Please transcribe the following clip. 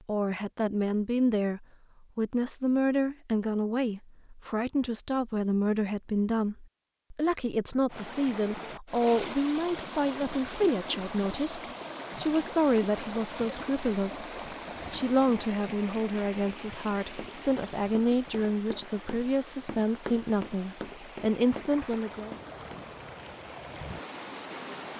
Or had that man been there, witnessed the murder, and gone away, frightened to stop where the murder had been done? "Lucky it's not the season, or we might find nothing free at short notice." She was sorry that he was so scrupulous. She longed to have him hold her against his heart, an instant of agony during which the previous suspense seemed nothing, an instant when the girl